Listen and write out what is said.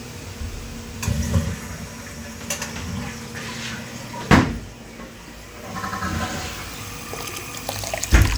(no speech)